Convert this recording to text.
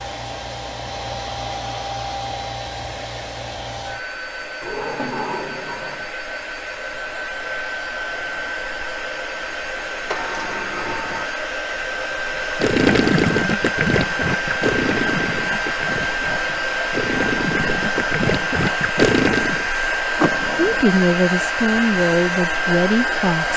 Taking over the stone wall with Reddy Fox.